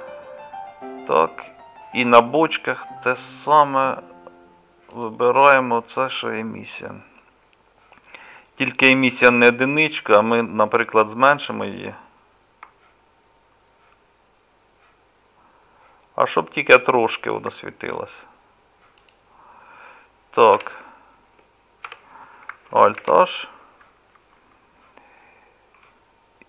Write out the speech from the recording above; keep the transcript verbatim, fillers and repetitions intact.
Так, і на бочках те саме вибираємо, це що емісія. Тільки емісія не одиничка, а ми, наприклад, зменшимо її. А щоб тільки трошки воно світилось. Так. Alt-H.